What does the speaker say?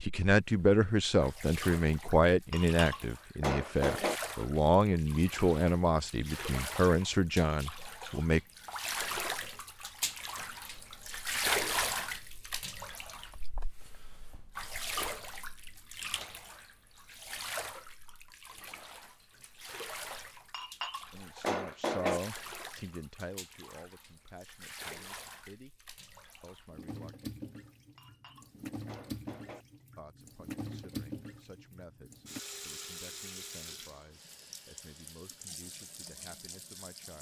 She cannot do better herself than to remain quiet and inactive in the affair. The long and mutual animosity between her and Sir John will make so much sorrow seemed entitled to all the compassionate kindness and pity. Most my reluctant thoughts upon considering such methods for conducting this enterprise as may be most conducive to the happiness of my child.